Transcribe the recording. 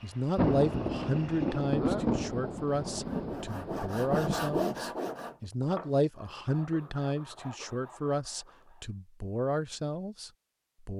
Is not life 100 times too short for us to bore ourselves? Is not life 100 times too short for us to bore ourselves?